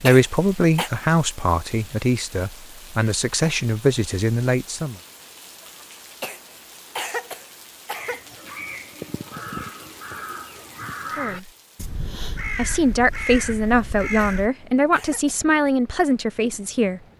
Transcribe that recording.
There is probably a house party at Easter and a succession of visitors in the late summer. I've seen dark faces enough out yonder, and I want to see smiling and pleasanter faces here.